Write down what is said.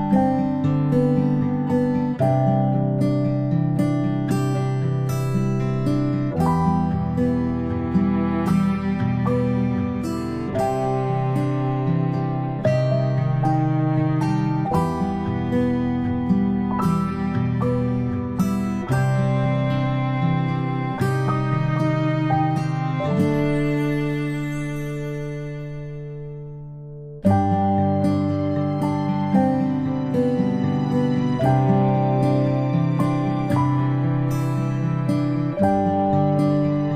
(no speech)